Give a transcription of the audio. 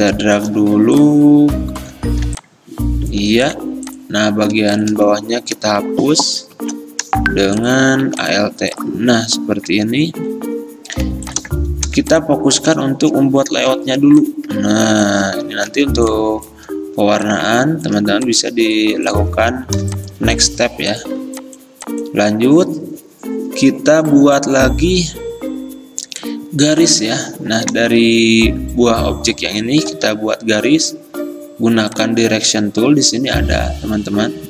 Kita drag dulu. Iya. Nah, bagian bawahnya kita hapus dengan ALT. Nah, seperti ini. Kita fokuskan untuk membuat layoutnya dulu. Nah, ini nanti untuk pewarnaan teman-teman bisa dilakukan next step ya. Lanjut, kita buat lagi garis ya. Nah, dari buah objek yang ini kita buat garis. Gunakan direction tool, di sini ada teman-teman.